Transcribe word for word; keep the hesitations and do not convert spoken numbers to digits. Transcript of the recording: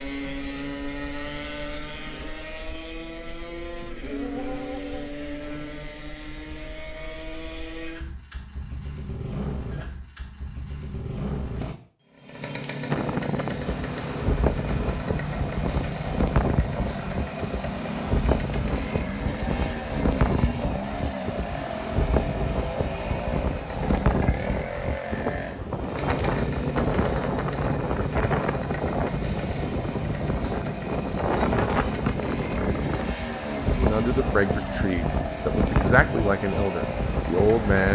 Under the fragrant tree that looked exactly like an elder, the old man